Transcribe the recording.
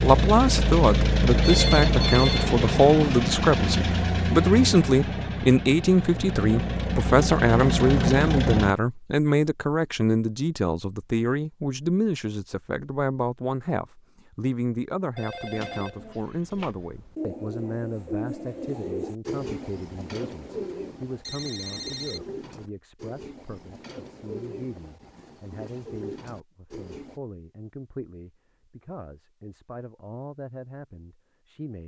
Laplace thought that this fact accounted for the whole of the discrepancy, but recently, in 1853, Professor Adams re-examined the matter and made a correction in the details of the theory which diminishes its effect by about 1/2, leaving the other half to be accounted for in some other way. He was a man of vast activities and complicated engagements. He was coming now to Europe with the express purpose of seeing Haydn and having things out with her wholly and completely, because, in spite of all that had happened, she made